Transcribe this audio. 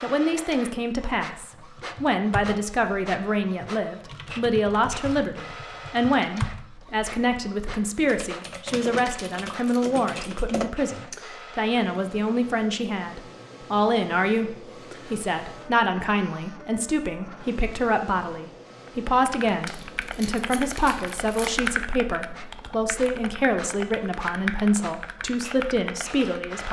But when these things came to pass, when, by the discovery that Vrain yet lived, Lydia lost her liberty, and when, as connected with a conspiracy, she was arrested on a criminal warrant and put into prison, Diana was the only friend she had. "All in, are you?" he said, not unkindly, and stooping, he picked her up bodily. He paused again, and took from his pocket several sheets of paper, closely and carelessly written upon in pencil. 2 slipped in as speedily as possible.